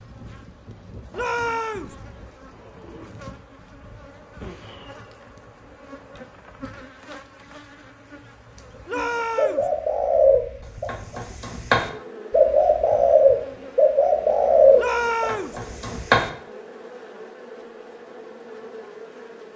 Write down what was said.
Loose! Loose! Loose!